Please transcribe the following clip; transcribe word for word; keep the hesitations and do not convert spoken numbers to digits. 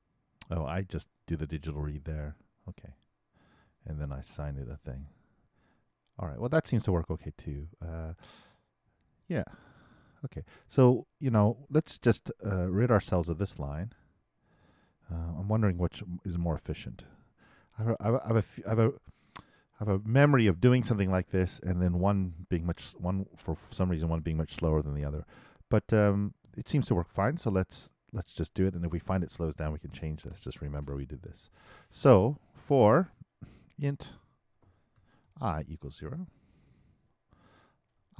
Oh, I just do the digital read there. Okay. And then I sign it a thing. All right. Well, that seems to work okay too. Uh, yeah. Okay. So, you know, let's just uh, rid ourselves of this line. Uh, I'm wondering which is more efficient. I have, a, I, have a, I, have a, I have a memory of doing something like this, and then one being much one for some reason one being much slower than the other. But um, it seems to work fine. So let's let's just do it. And if we find it slows down, we can change this. Just remember we did this. So for int I equals zero,